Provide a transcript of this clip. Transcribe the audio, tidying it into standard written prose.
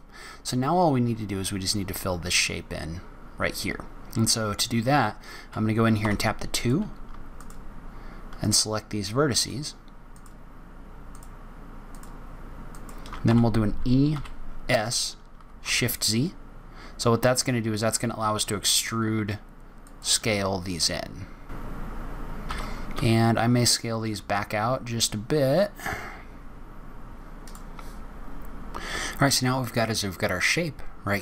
So now all we need to do is we just need to fill this shape in right here. And so to do that, I'm going to go in here and tap the 2 and select these vertices. Then we'll do an ES Shift Z. So what that's going to do is that's going to allow us to extrude scale these in. And I may scale these back out just a bit. Alright, so now what we've got is we've got our shape right